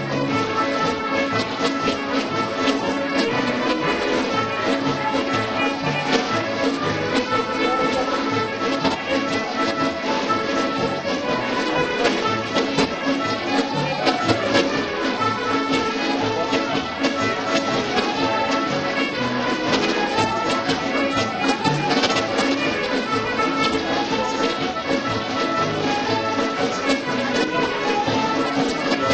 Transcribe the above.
(no speech)